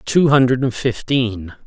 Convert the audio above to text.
215.